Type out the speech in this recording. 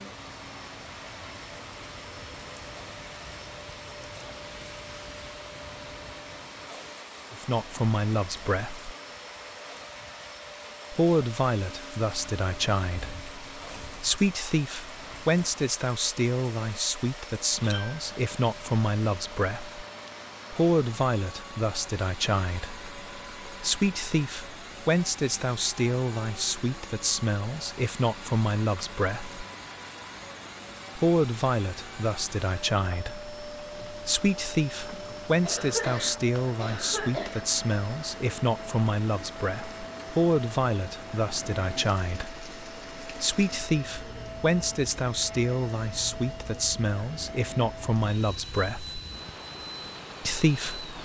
If not from my love's breath. Forward, violet, thus did I chide. Sweet thief, whence didst thou steal thy sweet that smells, if not from my love's breath? Forward, violet, thus did I chide. Sweet thief, whence didst thou steal thy sweet that smells, if not from my love's breath? Forward, violet, thus did I chide. Sweet thief, whence didst thou steal thy sweet that smells, if not from my love's breath? Forward, violet, thus did I chide. Sweet thief, whence didst thou steal thy sweet that smells, if not from my love's breath? Thief,